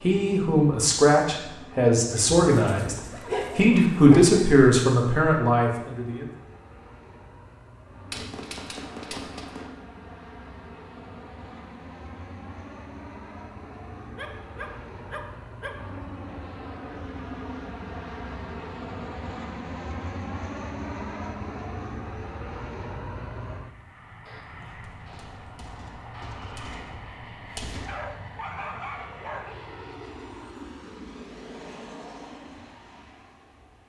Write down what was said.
He whom a scratch has disorganized, he who disappears from apparent life under the